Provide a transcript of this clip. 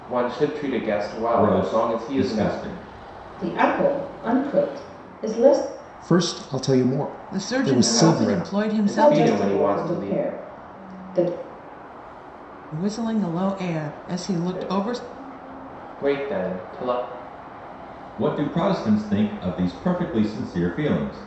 One should treat a guest well, as long as he is disgusting. The apple, uncooked, is less... First, I'll tell you more. The surgeon who often employed himself when he wants to leave. Whistling the low air as he looked over... Wait then, till up. What do Protestants think of these perfectly sincere feelings?